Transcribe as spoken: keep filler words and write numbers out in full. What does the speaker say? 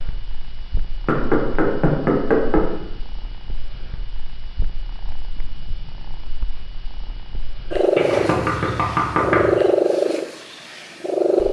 (no speech)